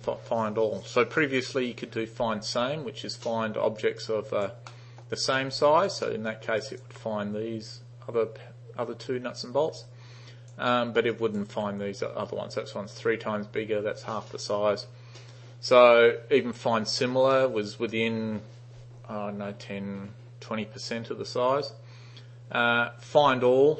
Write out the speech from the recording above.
find all. So previously you could do find same, which is find objects of the same size. So in that case it would find these other two nuts and bolts, but it wouldn't find these other ones. That one's 3 times bigger, that's half the size. So even find similar was within 10-20% of the size. Find all